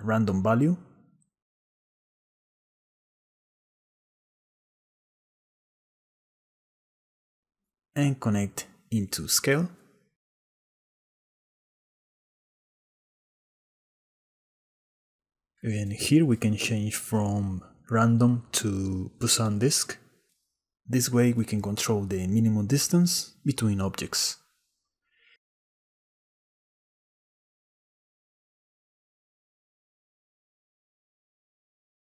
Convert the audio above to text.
random value. And connect into scale. And here we can change from random to Poisson disk. This way we can control the minimum distance between objects.